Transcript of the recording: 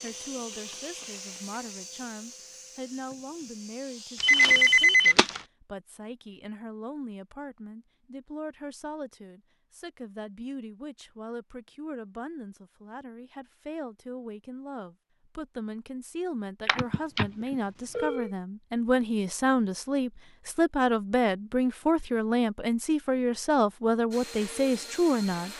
Her 2 older sisters of moderate charm had now long been married to 2 royal princes, but Psyche, in her lonely apartment, deplored her solitude, sick of that beauty which, while it procured abundance of flattery, had failed to awaken love. Put them in concealment, that your husband may not discover them, and when he is sound asleep, slip out of bed, bring forth your lamp, and see for yourself whether what they say is true or not.